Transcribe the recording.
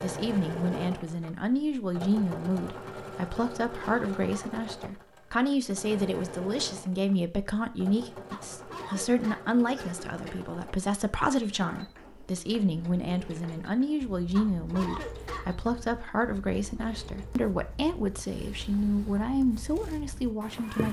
This evening, when Aunt was in an unusually genial mood, I plucked up Heart of Grace and asked her. Connie used to say that it was delicious and gave me a piquant uniqueness, a certain unlikeness to other people that possessed a positive charm. This evening, when Aunt was in an unusually genial mood, I plucked up Heart of Grace and asked her. I wonder what Aunt would say if she knew what I am so earnestly watching to my